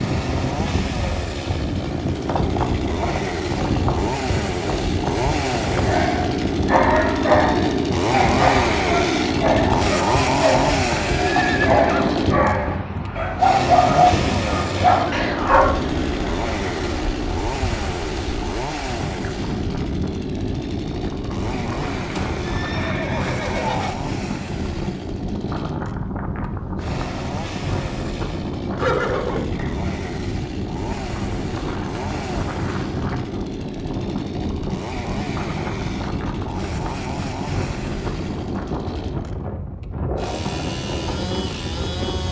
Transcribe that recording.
(no speech)